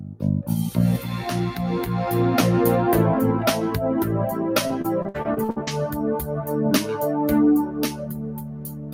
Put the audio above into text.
(no speech)